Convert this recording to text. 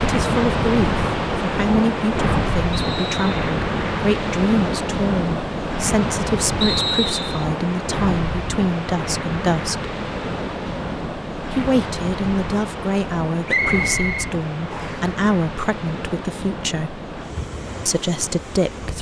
It is full of grief, for how many beautiful things will be trampled, great dreams torn, sensitive spirits crucified in the time between dusk and dusk. He waited in the dove-grey hour that precedes dawn, an hour pregnant with the future, suggested Dick